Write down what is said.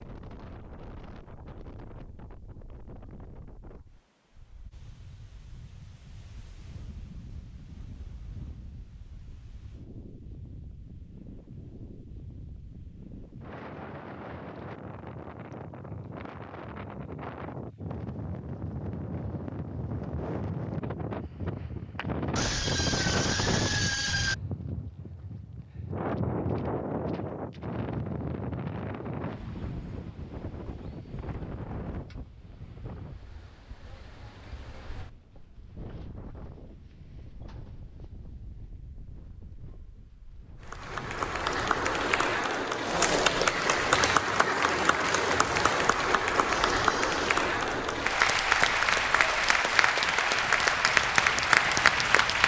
(no speech)